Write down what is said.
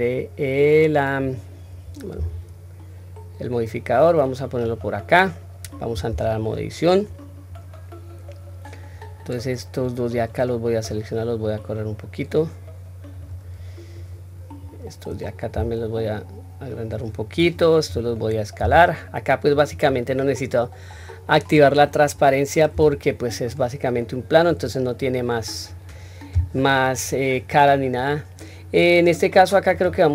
El modificador vamos a ponerlo por acá. Vamos a entrar a modo edición. Entonces estos dos de acá los voy a seleccionar, los voy a correr un poquito. Estos de acá también los voy a agrandar un poquito. Estos los voy a escalar. Acá pues básicamente no necesito activar la transparencia porque pues es básicamente un plano, entonces no tiene más caras ni nada. En este caso acá creo que vamos